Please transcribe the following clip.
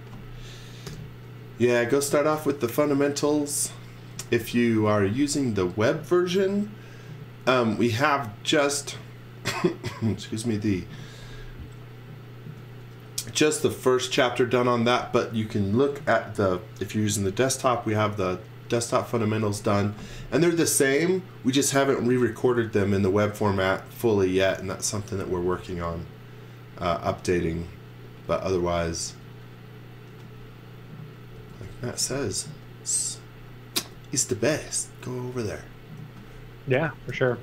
Yeah, go start off with the fundamentals. If you are using the web version, we have just excuse me, just the first chapter done on that, but you can look at if you're using the desktop, we have the desktop fundamentals done, and they're the same. We just haven't re-recorded them in the web format fully yet, and that's something that we're working on updating. But otherwise, like Matt says, it's the best. Go over there. Yeah, for sure.